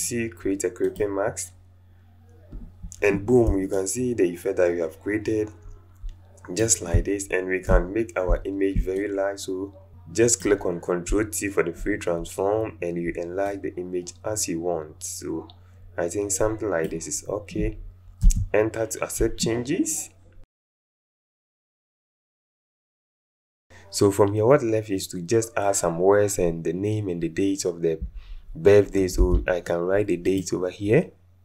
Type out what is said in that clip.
see create a clipping mask, and boom, you can see the effect that we have created just like this. And we can make our image very large, so just click on Ctrl+T for the free transform and you enlarge the image as you want. So I think something like this is okay. Enter to accept changes. So from here, what left is to just add some words and the name and the date of the birthday. So I can write the date over here.